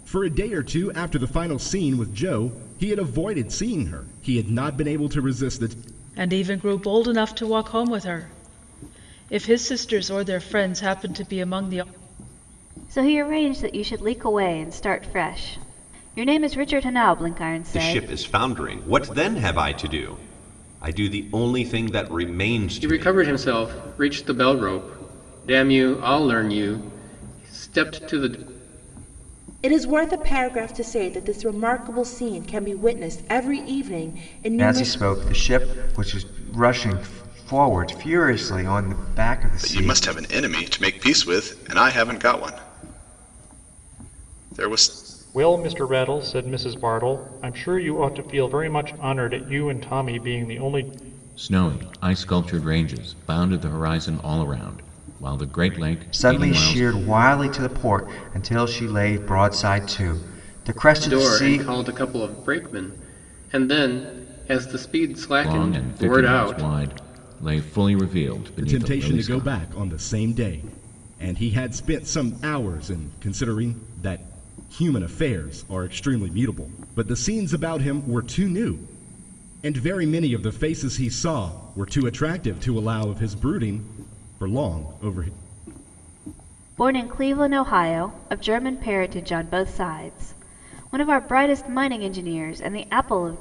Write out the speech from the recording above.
For a day or two after the final scene with Jo, he had avoided seeing her. He had not been able to resist it, and even grew bold enough to walk home with her, if his sisters or their friends happened to be among the... So he arranged that you should leak away and start fresh. Your name is Richard Hanau, Blinkiron said. The ship is foundering. What then have I to do? I do the only thing that remains to me. He recovered himself, reached the bell rope. Damn you, I'll learn you. Stepped to the... It is worth a paragraph to say that this remarkable scene can be witnessed every evening in numerous... As he spoke, the ship, which was rushing forward furiously on the back of the sea... But you must have an enemy to make peace with, and I haven't got one. There was... Well, Mr. Rattle, said Mrs. Bartle, I'm sure you ought to feel very much honored at you and Tommy being the only... Snowy, ice-sculptured ranges bounded the horizon all around, while the Great Lake suddenly sheered wildly to the port until she lay broadside to. The crest of the sea... and called a couple of brakemen, and then, as the speed slackened, roared out... wide, lay fully revealed beneath the temptation to go back on the same day, and he had spent some hours in considering that human affairs are extremely mutable. But the scenes about him were too new, and very many of the faces he saw were too attractive to allow of his brooding for long over him. Born in Cleveland, Ohio, of German parentage on both sides, one of our brightest mining engineers and the apple of